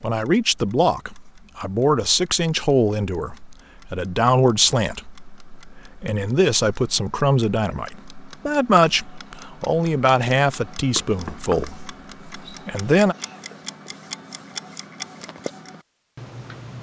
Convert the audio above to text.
When I reached the block, I bored a 6-inch hole into her at a downward slant, and in this I put some crumbs of dynamite. Not much, only about half a teaspoonful. And then